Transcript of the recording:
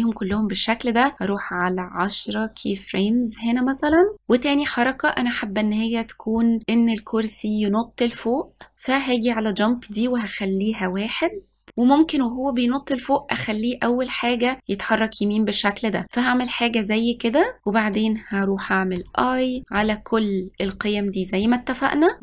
كلهم بالشكل ده. هروح على 10 كي فريمز هنا مثلا. وتاني حركة انا حابة ان هي تكون ان الكرسي ينط لفوق، فهاجي على جامب دي وهخليها 1، وممكن وهو بينط لفوق اخليه اول حاجة يتحرك يمين بالشكل ده. فهعمل حاجة زي كده، وبعدين هروح اعمل اي على كل القيم دي زي ما اتفقنا،